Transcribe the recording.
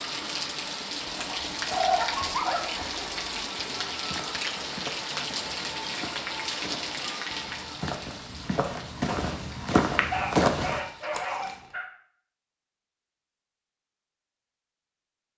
(no speech)